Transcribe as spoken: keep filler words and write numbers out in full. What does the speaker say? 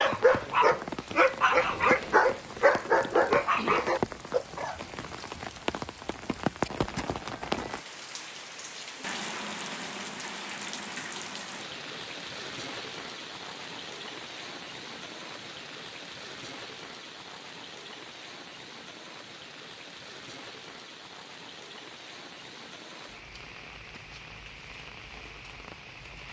(no speech)